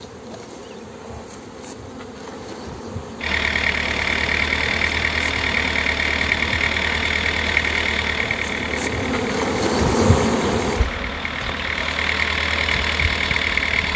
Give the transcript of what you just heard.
(no speech)